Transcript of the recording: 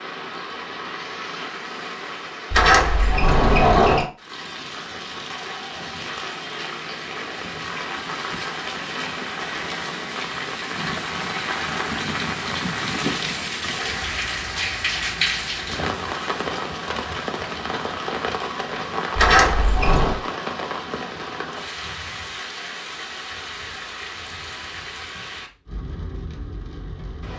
(no speech)